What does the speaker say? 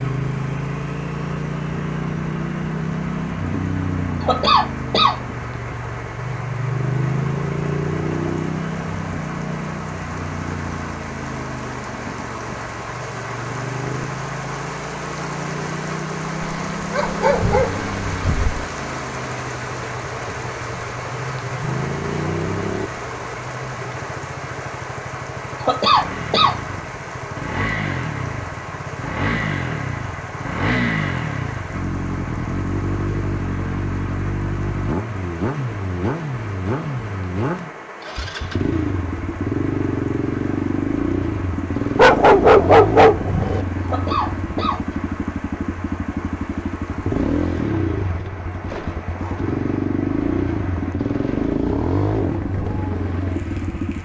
(no speech)